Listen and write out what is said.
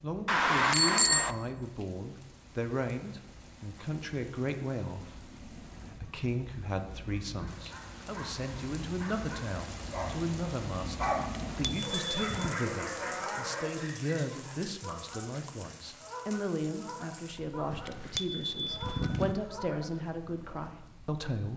Long before you or I were born, there reigned, in a country a great way off, a king who had 3 sons. I will send you into another town, to another master. The youth was taken thither, and stayed a year with this master likewise. And Lilian, after she had washed up the tea dishes, went upstairs and had a good cry. Tell tales